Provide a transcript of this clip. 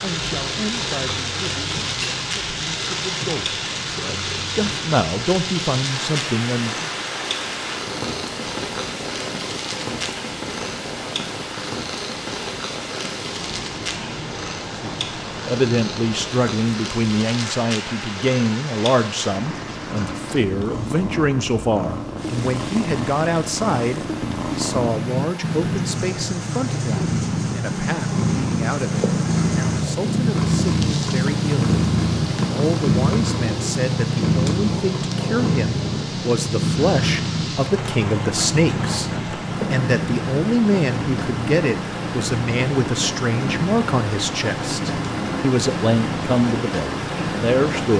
shall end by beginning with the ghost. Just now, don't you find something evidently struggling between the anxiety to gain a large sum and the fear of venturing so far. When he had got outside, he saw a large open space in front of them, and a path leading out of it. Now the Sultan of the city was very ill, and all the wise men said that the only thing to cure him was the flesh of the king of the snakes, and that the only man who could get it was a man with a strange mark on his chest. He was at length come to the bed. There stood